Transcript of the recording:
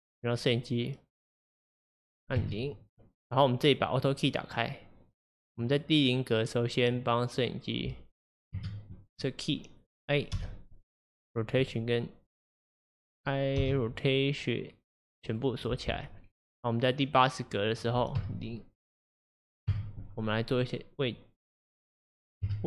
然后摄影机按0，然后我们这里把 Auto Key 打开。我们在第0格的时候，先帮摄影机这 Key I Rotation 跟 I Rotation 全部锁起来。好，我们在第80格的时候0，我们来做一些位